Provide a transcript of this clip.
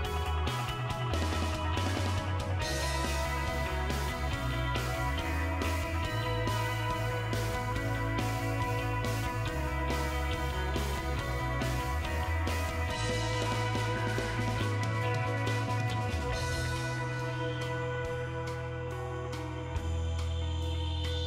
(no speech)